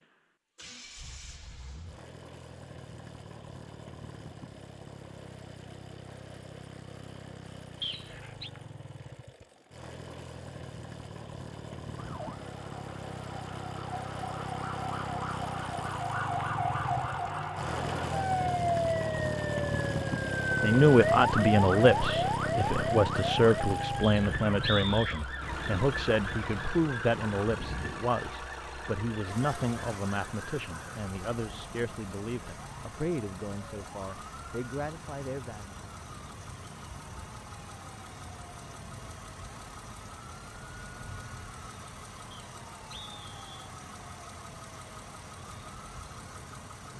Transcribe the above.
They knew it ought to be an ellipse if it was to serve to explain the planetary motion, and Hooke said he could prove that an ellipse it was, but he was nothing of a mathematician, and the others scarcely believed him. Afraid of going so far, they gratify their vanity.